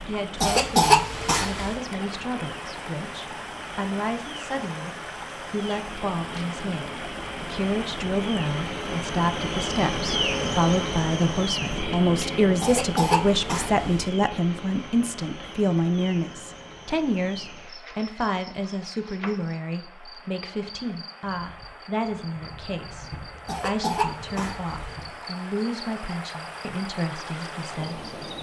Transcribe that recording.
He had 12 years and without as many strawberries, which, on rising suddenly, he let fall from his hand. The carriage drove around and stopped at the steps, followed by the horseman. Almost irresistibly, the wish beset me to let them for an instant feel my nearness. 10 years, and 5 as a supernumerary, make 15. Ah, that is another case. I should be turned off and lose my pension. Interesting, he said.